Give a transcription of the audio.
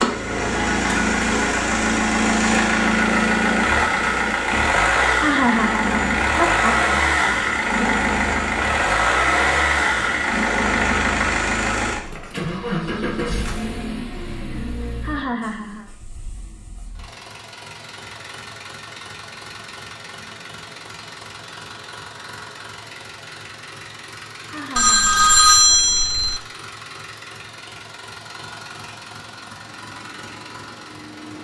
(no speech)